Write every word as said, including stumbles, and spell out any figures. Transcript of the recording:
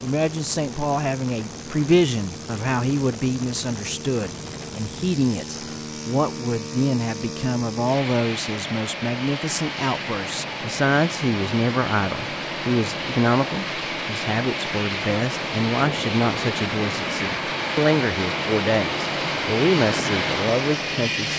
Imagine Saint Paul having a prevision of how he would be misunderstood, and heeding it. What would then have become of all those his most magnificent outbursts? Besides, he was never idle. He was economical. His habits were the best, and why should not such a boy succeed? Linger here four days, for we must see the lovely country